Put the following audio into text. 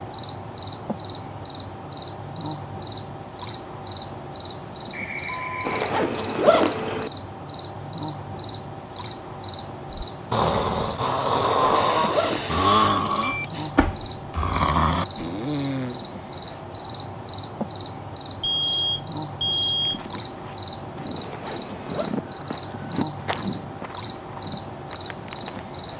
(no speech)